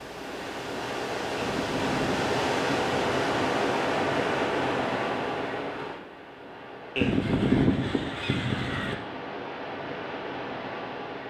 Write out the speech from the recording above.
(no speech)